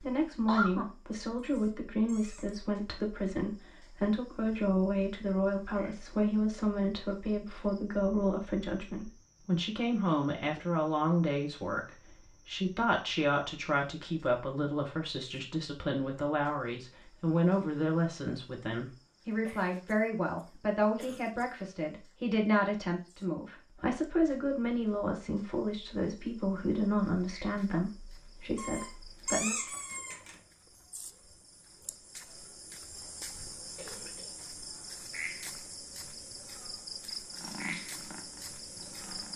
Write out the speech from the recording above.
The next morning, the soldier with the green whiskers went to the prison and took Ojo away to the royal palace, where he was summoned to appear before the girl ruler for judgment. When she came home after a long day's work, she thought she ought to try to keep up a little of her sister's discipline with the Lowrys and went over their lessons with them. He replied very well, but though he had breakfasted, he did not attempt to move. I suppose a good many laws seem foolish to those people who do not understand them, she said. But